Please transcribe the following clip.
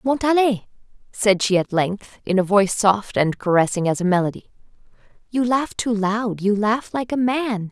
"Montalais," said she at length, in a voice soft and caressing as a melody. "You laugh too loud, you laugh like a man.